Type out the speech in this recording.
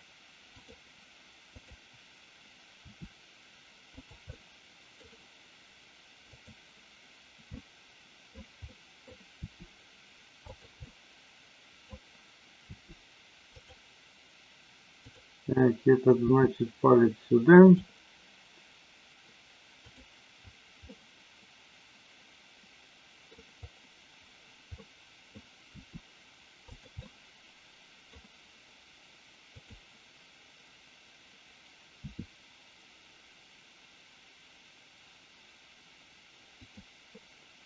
Так, этот значит палец сюда.